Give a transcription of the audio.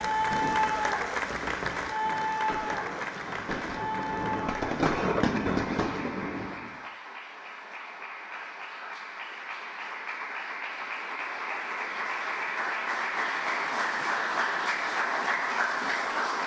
(no speech)